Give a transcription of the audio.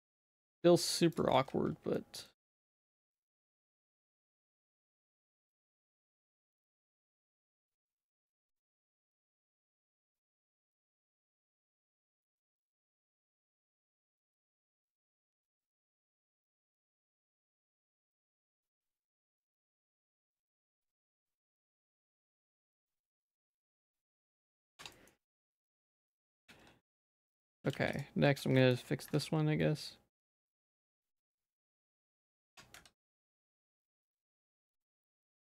Feels super awkward, but okay, next I'm gonna fix this one, I guess.